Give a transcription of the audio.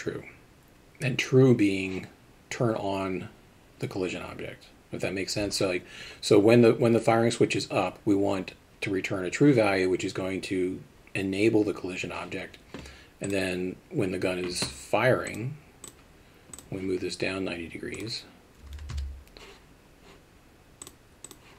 true. And true being turn on the collision object, if that makes sense. So when the firing switch is up, we want to return a true value, which is going to enable the collision object. And then when the gun is firing, we move this down 90 degrees.